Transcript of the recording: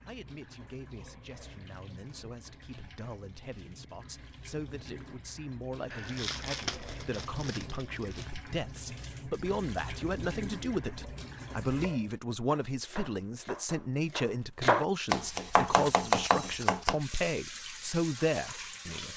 I admit you gave me a suggestion now and then so as to keep it dull and heavy in spots, so that it would seem more like a real tragedy than a comedy punctuated with deaths. But beyond that, you had nothing to do with it. I believe it was one of his fiddlings that sent nature into convulsions and caused the destruction of Pompeii. So there.